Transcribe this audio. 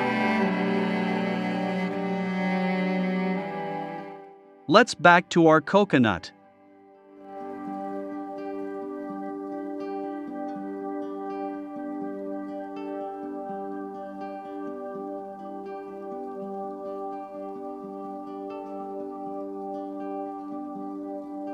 Let's back to our coconut.